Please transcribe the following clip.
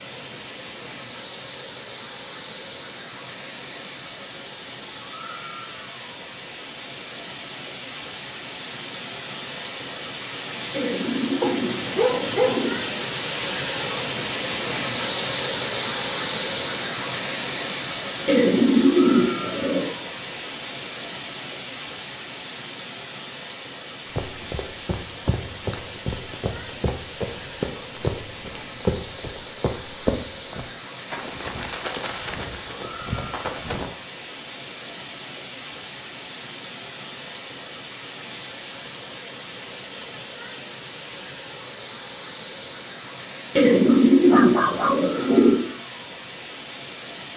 (no speech)